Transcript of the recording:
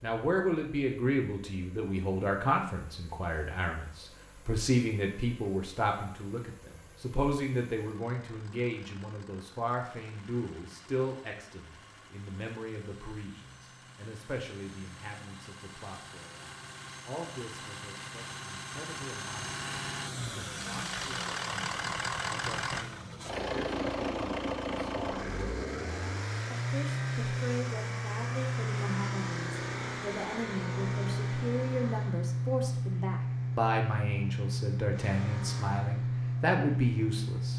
Now where will it be agreeable to you that we hold our conference? Inquired Aramis, perceiving that people were stopping to look at them, supposing that they were going to engage in one of those far-famed duels still extant in the memory of the Parisians, and especially the inhabitants of the Place Royale. All this was a incredible At first, the fray went badly for the Mohammedans, but the enemy, with their superior numbers, forced them back. "Fly, my angel," said D'Artagnan, smiling. "That would be useless.